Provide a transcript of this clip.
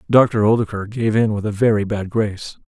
Dr. Oldacre gave in with a very bad grace.